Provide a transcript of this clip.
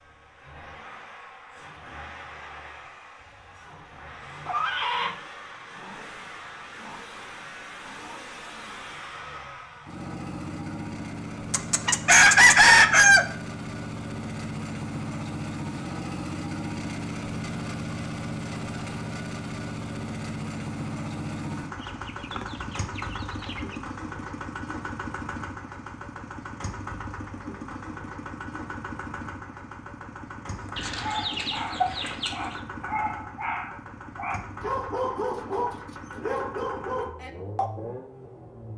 (no speech)